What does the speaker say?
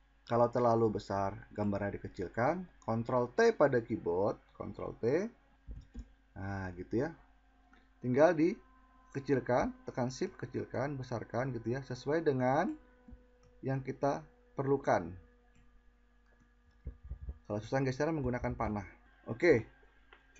Kalau terlalu besar, gambarnya dikecilkan. Ctrl T pada keyboard, Ctrl T. Nah, gitu ya. Tinggal dikecilkan, tekan Shift, kecilkan, besarkan gitu ya, sesuai dengan yang kita perlukan. Kalau susah geser menggunakan panah. Oke.